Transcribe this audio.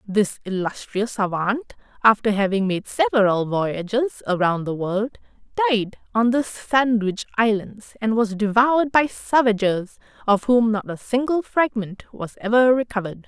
This illustrious savant, after having made several voyages around the world, died on the Sandwich Islands and was devoured by savages, of whom not a single fragment was ever recovered.